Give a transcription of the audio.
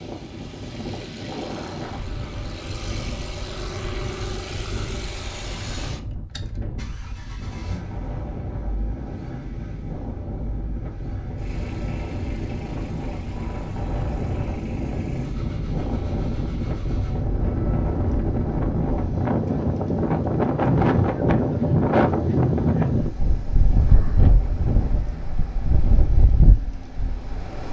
(no speech)